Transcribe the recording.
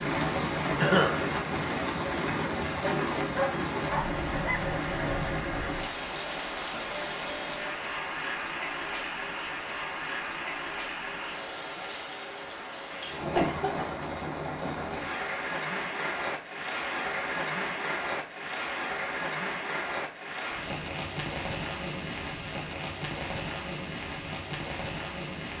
(no speech)